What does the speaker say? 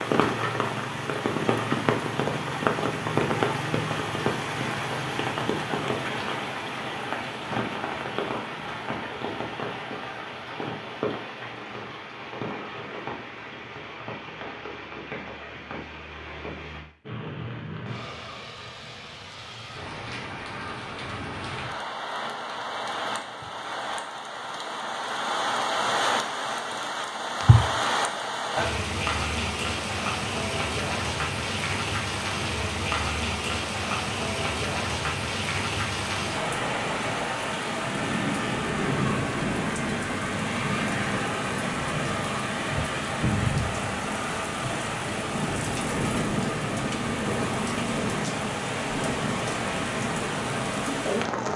(no speech)